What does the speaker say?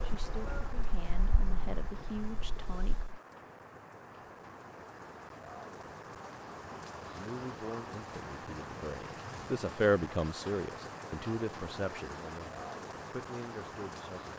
She stood with her hand on the head of the huge, tawny newly born infant, repeated the brain. This affair becomes serious. Intuitive perception is unraveled. Quickly understood the circumstances.